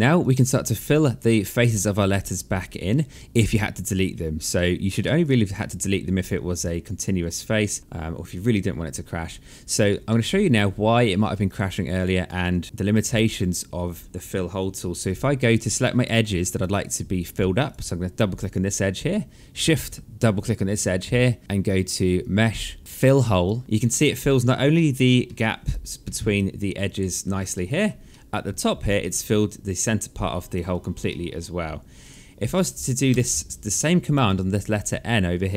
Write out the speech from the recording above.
Now we can start to fill the faces of our letters back in if you had to delete them. So you should only really have had to delete them if it was a continuous face or if you really didn't want it to crash. So I'm going to show you now why it might have been crashing earlier and the limitations of the fill hole tool. So if I go to select my edges that I'd like to be filled up, so I'm going to double click on this edge here, shift double click on this edge here and go to mesh fill hole. You can see it fills not only the gaps between the edges nicely here, at the top here, it's filled the center part of the hole completely as well. If I was to do the same command on this letter N over here,